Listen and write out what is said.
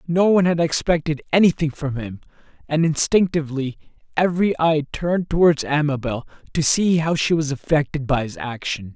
No one had expected anything from him, and instinctively, every eye turned towards Amabel to see how she was affected by his action.